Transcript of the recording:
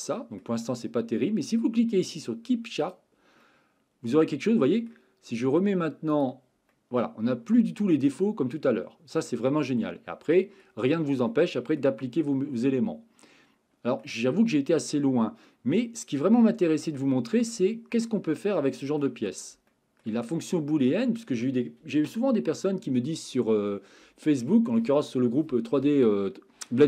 ça. Donc pour l'instant, c'est pas terrible. Mais si vous cliquez ici sur Keep Chart, vous aurez quelque chose, vous voyez, si je remets maintenant, voilà, on n'a plus du tout les défauts comme tout à l'heure. Ça, c'est vraiment génial. Et après, rien ne vous empêche après d'appliquer vos éléments. Alors, j'avoue que j'ai été assez loin. Mais ce qui vraiment m'intéressait de vous montrer, c'est qu'est-ce qu'on peut faire avec ce genre de pièces. Et la fonction booléenne, puisque j'ai eu souvent des personnes qui me disent sur Facebook, en l'occurrence sur le groupe 3D